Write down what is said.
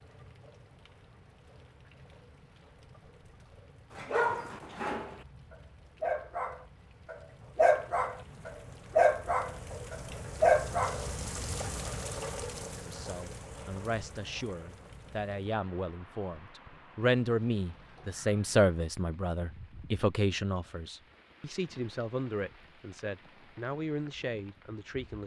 And rest assured that I am well informed. Render me the same service, my brother, if occasion offers. He seated himself under it and said, "Now we are in the shade and the tree can